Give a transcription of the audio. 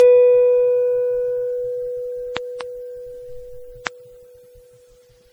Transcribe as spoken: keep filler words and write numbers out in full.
(no speech)